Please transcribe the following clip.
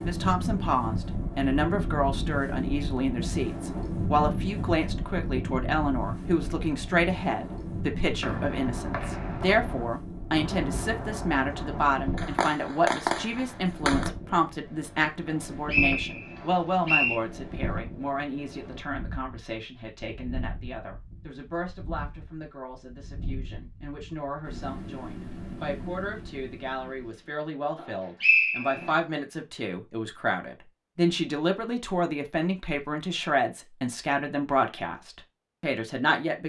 Miss Thompson paused, and a number of girls stirred uneasily in their seats, while a few glanced quickly toward Eleanor, who was looking straight ahead, the picture of innocence. Therefore, I intend to sift this matter to the bottom and find out what mischievous influence prompted this act of insubordination. Well, well, my lord, said Perry, more uneasy at the turn the conversation had taken than at the other. There was a burst of laughter from the girls at this effusion, in which Nora herself joined. By 1:45, the gallery was fairly well filled, and by 2:05, it was crowded. Then she deliberately tore the offending paper into shreds and scattered them broadcast. Spectators had not yet begun